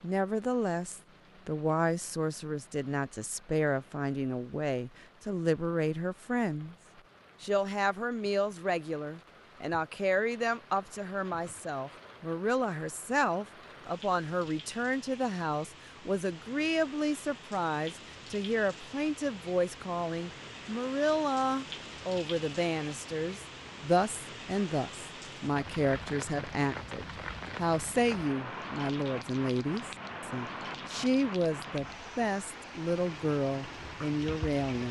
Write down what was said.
Nevertheless, the wise sorceress did not despair of finding a way to liberate her friends. "She'll have her meals regular, and I'll carry them up to her myself." Marilla herself, upon her return to the house, was agreeably surprised to hear a plaintive voice calling, "Marilla," over the banisters. Thus and thus my characters have acted. How say you, my lords and ladies? She was the best little girl in Euralia.